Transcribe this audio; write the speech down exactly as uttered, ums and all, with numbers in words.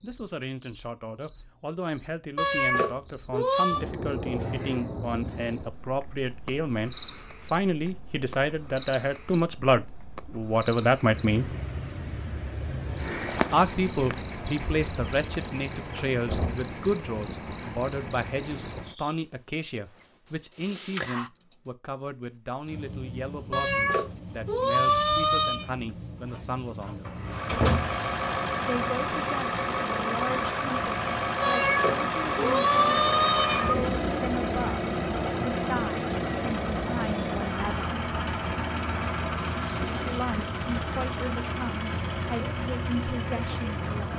This was arranged in short order. Although I am healthy looking and the doctor found some difficulty in hitting on an appropriate ailment, finally he decided that I had too much blood, whatever that might mean. Our people replaced the wretched native trails with good roads bordered by hedges of thorny acacia, which in season were covered with downy little yellow blossoms that smelled sweeter than honey when the sun was on them. They go together in a large company, like soldiers in a battle, those from above, beside, and behind one another. Blunt and quite overcome has taken possession of